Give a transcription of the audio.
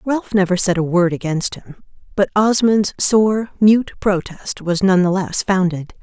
Ralph never said a word against him, but Osmond's sore, mute protest was nonetheless founded.